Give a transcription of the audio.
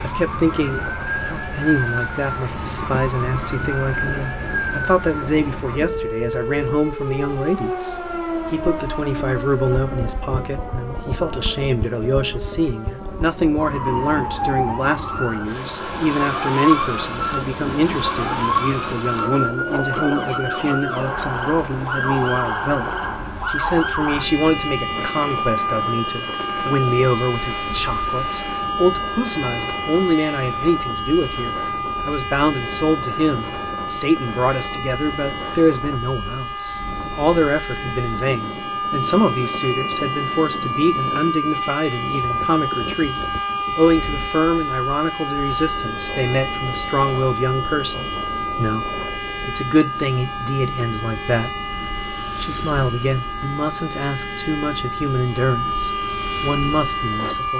I've kept thinking how anyone like that must despise a nasty thing like me. I thought that the day before yesterday as I ran home from the young ladies. He put the 25-ruble note in his pocket, and he felt ashamed at Alyosha seeing it. Nothing more had been learnt during the last 4 years, even after many persons had become interested in the beautiful young woman into whom Agrafena Alexandrovna had meanwhile developed. She sent for me. She wanted to make a conquest of me, to win me over with her chocolate. Old Kuzma is the only man I have anything to do with here. I was bound and sold to him. Satan brought us together, but there has been no one else. All their effort had been in vain, and some of these suitors had been forced to beat an undignified and even comic retreat, owing to the firm and ironical resistance they met from the strong-willed young person. No, it's a good thing it did end like that. She smiled again. You mustn't ask too much of human endurance. One must be merciful.